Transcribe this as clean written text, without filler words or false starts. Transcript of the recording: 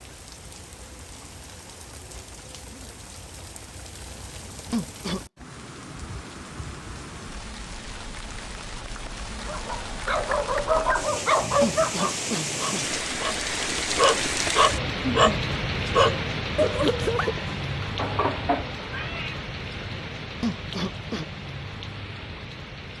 (no speech)